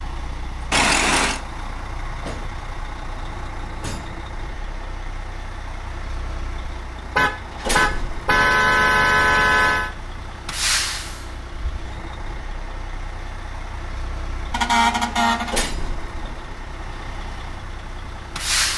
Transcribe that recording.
(no speech)